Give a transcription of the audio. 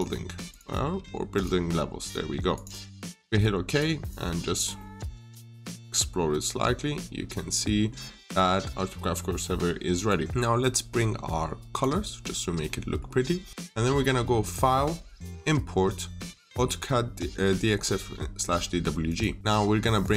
building or building levels. There we go. We hit OK and just explore it slightly. You can see that our Craft Core server is ready. Now let's bring our colors just to make it look pretty, and then we're gonna go File, Import, AutoCAD DXF/DWG. Now we're gonna bring